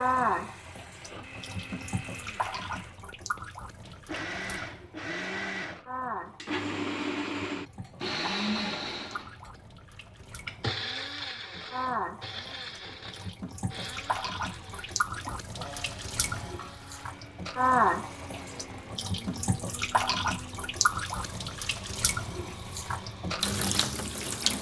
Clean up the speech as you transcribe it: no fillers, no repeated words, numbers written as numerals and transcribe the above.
(no speech)